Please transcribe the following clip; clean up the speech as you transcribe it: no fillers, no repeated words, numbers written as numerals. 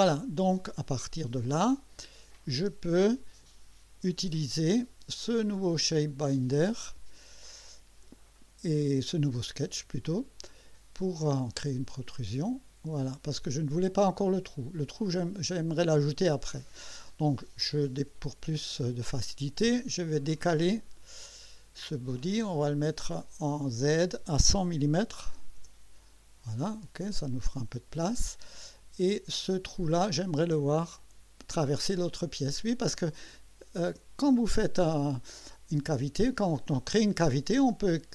Voilà, donc à partir de là, je peux utiliser ce nouveau Shape Binder et ce nouveau sketch plutôt pour en créer une protrusion. Voilà, parce que je ne voulais pas encore le trou. Le trou, j'aimerais l'ajouter après. Donc, pour plus de facilité, je vais décaler ce body. On va le mettre en Z à 100 mm. Voilà, ok, ça nous fera un peu de place. Et ce trou-là, j'aimerais le voir traverser l'autre pièce. Oui, parce que quand vous faites une cavité, quand on crée une cavité, on peut